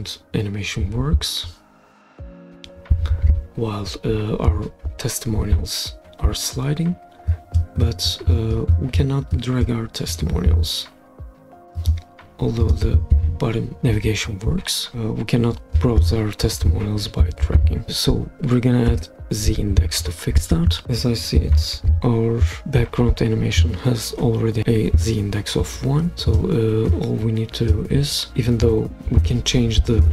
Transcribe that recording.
animation works, while our testimonials are sliding, but we cannot drag our testimonials. Although the bottom navigation works, we cannot browse our testimonials by dragging. So we're gonna add z-index to fix that. As I see it, our background animation has already a z-index of 1, so all we need to do is, even though we can change the